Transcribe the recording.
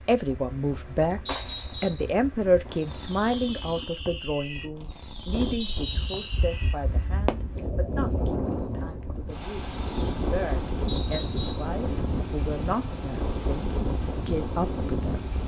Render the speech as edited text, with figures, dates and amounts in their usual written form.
Everyone moved back, and the emperor came smiling out of the drawing room, leading his hostess by the hand, but not keeping time to the music. Bert and his wife, who were not dancing, came up to them.